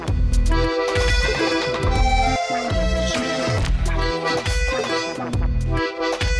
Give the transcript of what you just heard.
(no speech)